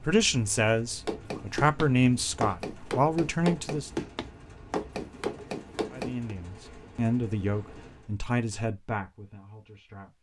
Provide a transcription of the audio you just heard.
Tradition says a trapper named Scott, while returning to the by the Indians, end of the yoke and tied his head back with a halter strap.